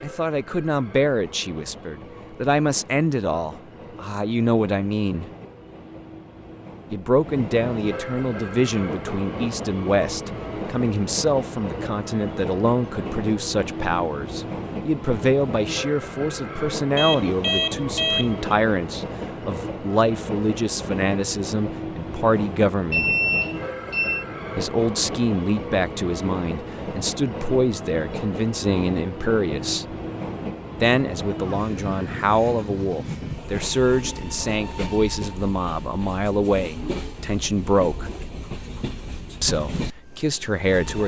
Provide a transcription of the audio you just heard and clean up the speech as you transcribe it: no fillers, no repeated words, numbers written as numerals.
"I thought I could not bear it," she whispered, "that I must end it all. Ah, you know what I mean." He had broken down the eternal division between East and West, coming himself from the continent that alone could produce such powers. He had prevailed by sheer force of personality over the two supreme tyrants of life, religious fanaticism, and party government. His old scheme leaped back to his mind, and stood poised there, convincing and imperious. Then, as with the long-drawn howl of a wolf, there surged and sank the voices of the mob a mile away. Tension broke. So, kissed her hair to her